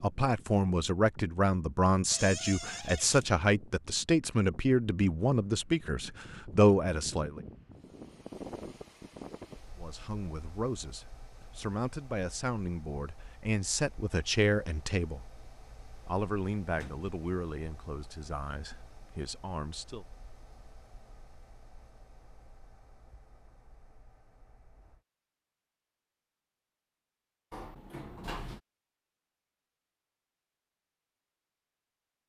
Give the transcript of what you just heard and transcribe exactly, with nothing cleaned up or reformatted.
A platform was erected round the bronze statue at such a height that the statesman appeared to be one of the speakers, though at a slightly was hung with roses, surmounted by a sounding board, and set with a chair and table. Oliver leaned back a little wearily and closed his eyes, his arms still.